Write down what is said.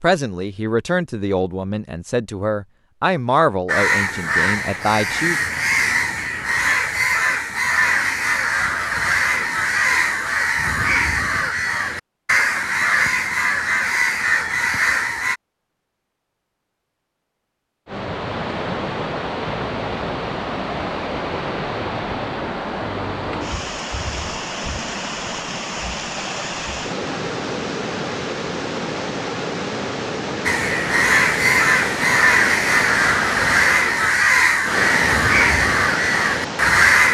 Presently he returned to the old woman and said to her, "I marvel, O ancient dame, at thy choosing.